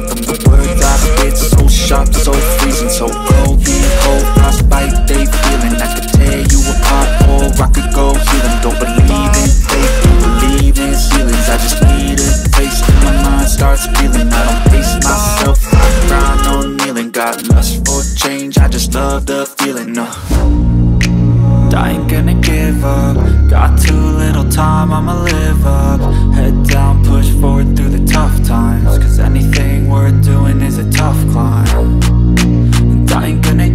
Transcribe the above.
The words I spit so sharp, so freezing, so cold. These whole frostbite they feeling. I could tear you apart or I could go heal them. Don't believe in fate, don't believe in ceilings. I just need a taste and my mind starts feeling. I don't pace myself, I grind on kneeling. Got lust for change, I just love the feeling. I ain't gonna give up. Got too little time, I'ma live up. Head down, push forward through the tough times, 'cause anything worth doing is a tough climb. And I ain't gonna